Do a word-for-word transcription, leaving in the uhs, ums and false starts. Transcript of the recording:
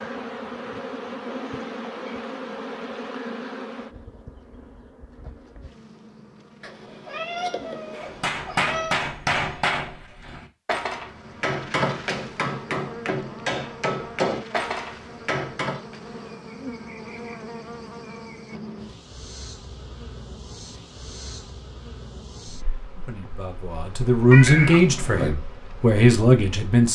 To the rooms engaged for him, where his luggage had been